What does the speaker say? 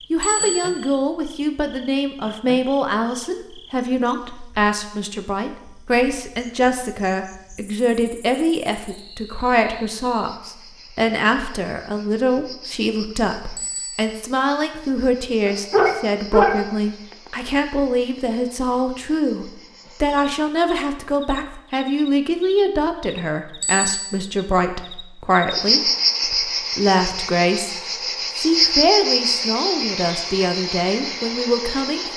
You have a young girl with you by the name of Mabel Allison, have you not? Asked Mr. Bright. Grace and Jessica exerted every effort to quiet her sobs, and after a little she looked up, and smiling through her tears, said brokenly, I can't believe that it's all true, that I shall never have to go back. Have you legally adopted her? Asked Mr. Bright quietly. Laughed Grace. She fairly snarled at us the other day when we were coming